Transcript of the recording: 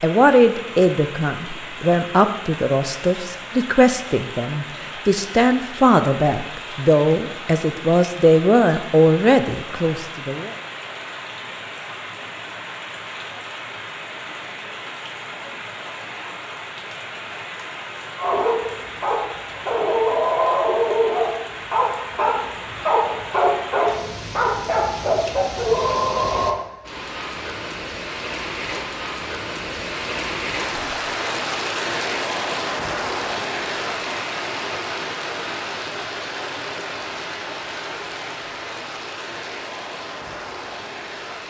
A worried Abraham ran up to the rosters, requesting them to stand farther back, though, as it was, they were already close to the wall.